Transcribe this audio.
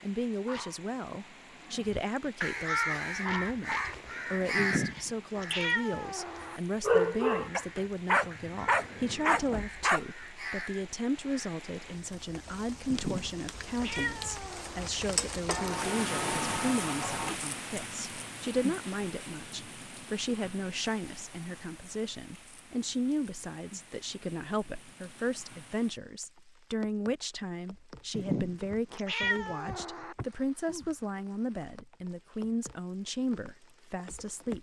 and being a witch as well, she could abrogate those laws in a moment, or at least so clog their wheels and rust their bearings that they would not work at all. He tried to laugh too, but the attempt resulted in such an odd contortion of countenance as showed that there was no danger of his pluming himself on a kiss. She did not mind it much, for she had no shyness in her composition, and she knew besides that she could not help it. Her first adventures, during which time she had been very carefully watched, the princess was lying on the bed in the queen's own chamber, fast asleep,